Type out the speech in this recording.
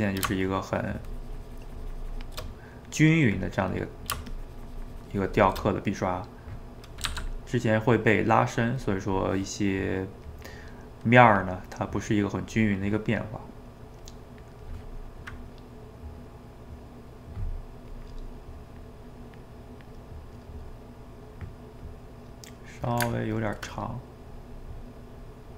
现在就是一个很均匀的这样的一个雕刻的笔刷。之前会被拉伸，所以说一些面儿呢，它不是一个很均匀的一个变化。稍微有点长。